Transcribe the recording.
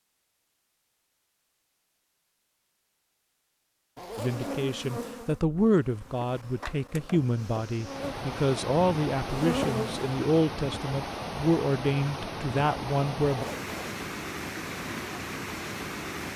Vindication that the Word of God would take a human body, because all the apparitions in the Old Testament were ordained to that one where